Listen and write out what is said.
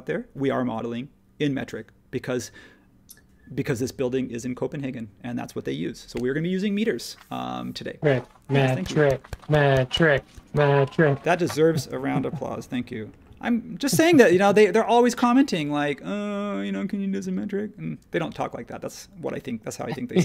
there, we are modeling in metric because this building is in Copenhagen and that's what they use. So we're going to be using meters today. Metric. That deserves a round of applause. Thank you. I'm just saying that, you know, they're always commenting like, oh, you know, can you do some metric? And they don't talk like that. That's what I think. That's how I think they